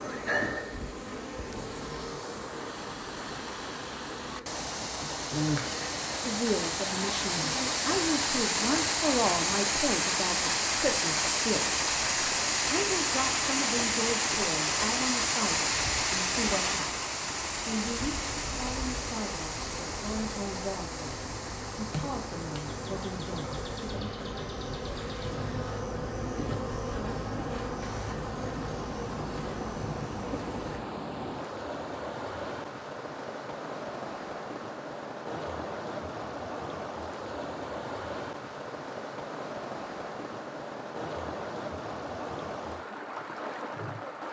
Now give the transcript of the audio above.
Zealous of the machine, I will prove once for all my point about the strictness of theory. I will drop some of these old toys out on the sidewalk and see what happens. When he reached the car on the sidewalk, the toy drove rapidly. He paused a moment, looking down.